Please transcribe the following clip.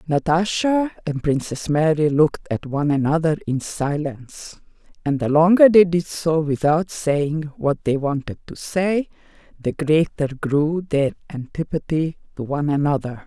Natasha and Princess Mary looked at one another in silence, and the longer they did so without saying what they wanted to say, the greater grew their antipathy to one another.